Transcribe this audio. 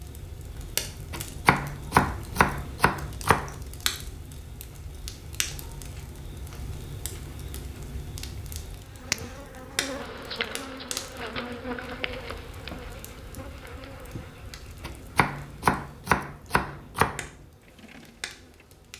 (no speech)